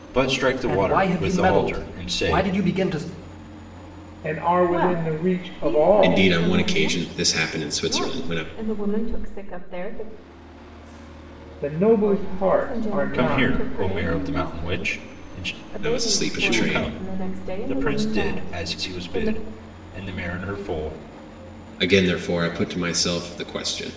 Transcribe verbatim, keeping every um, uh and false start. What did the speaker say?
But strike the and water with the meddled? halter and say, why did you begin to... And are within the reach of all. Indeed, on one occasion, this happened in Switzerland. When a... And the woman took sick up there. The noblest hearts are not... Come here, O mayor of the mountain witch. And she... I was asleep in a tree. The prince did as he was bid, and the mare and her foal. Again, therefore, I put to myself the question,